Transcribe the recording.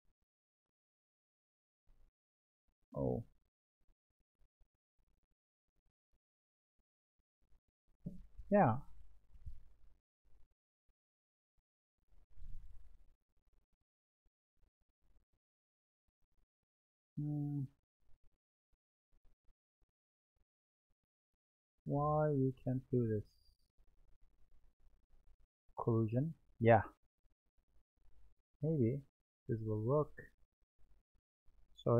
Oh. Yeah. Why we can't do this? Collusion? Yeah. Maybe this will work. So